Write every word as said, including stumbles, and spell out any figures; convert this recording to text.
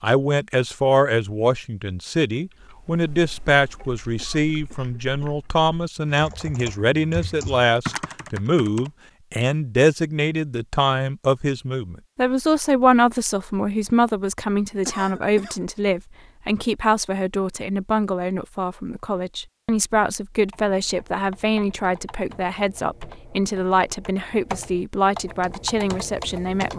I went as far as Washington City when a dispatch was received from General Thomas announcing his readiness at last to move and designated the time of his movement. There was also one other sophomore whose mother was coming to the town of Overton to live and keep house for her daughter in a bungalow not far from the college. Many sprouts of good fellowship that had vainly tried to poke their heads up into the light had been hopelessly blighted by the chilling reception they met with.